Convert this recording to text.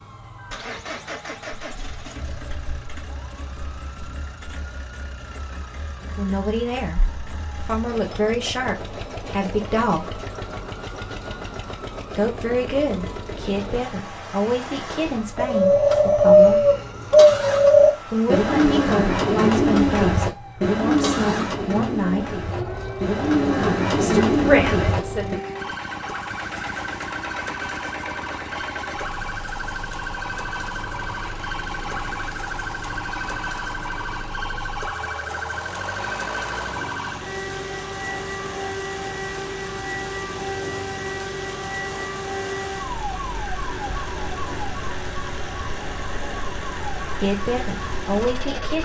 Nobody there. Farmer looked very sharp. Had a big dog. Goat very good. Kid better. Always eat kid in Spain, said Pablo. When winter mingled July's funny days, warm sun, warm night. Mr. Brown, said Kid better. Always eat kid